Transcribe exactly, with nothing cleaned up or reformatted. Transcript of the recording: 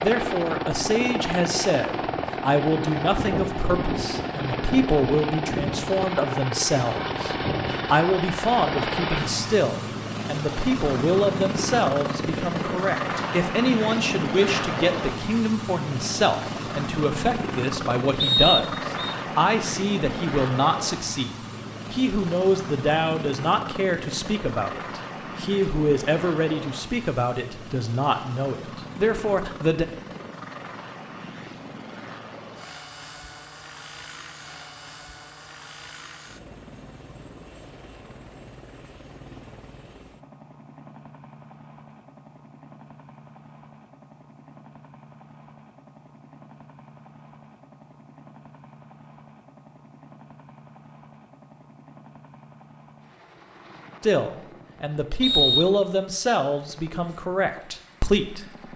Therefore a sage has said, 'I will do nothing of purpose, and the people will be transformed of themselves. I will be fond of keeping still, and the people will of themselves become correct.' If any one should wish to get the kingdom for himself, and to effect this by what he does, I see that he will not succeed. He who knows the Tao does not care to speak about it. He who is ever ready to speak about it does not know it. Therefore the still, and the people will of themselves become correct, complete.